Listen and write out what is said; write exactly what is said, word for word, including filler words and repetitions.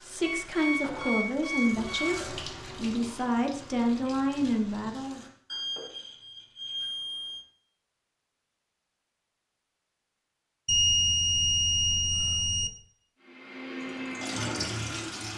Six kinds of clovers and vetches, and besides dandelion and rattle.